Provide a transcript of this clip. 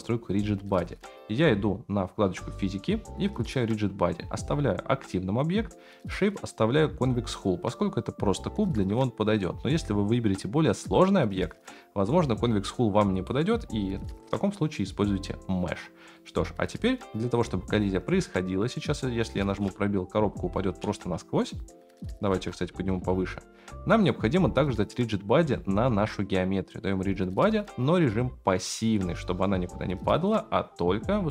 настройку Rigid Body. Я иду на вкладочку физики и включаю Rigid Body. Оставляю активным объект, Shape оставляю Convex Hull, поскольку это просто куб, для него он подойдет. Но если вы выберете более сложный объект, возможно, Convex Hull вам не подойдет, и в таком случае используйте Mesh. Что ж, а теперь для того, чтобы коллизия происходила, сейчас, если я нажму пробел, коробка упадет просто насквозь. Давайте, кстати, подниму повыше. Нам необходимо также дать Rigid Body на нашу геометрию. Даем Rigid Body, но режим пассивный, чтобы она никуда не падала, а только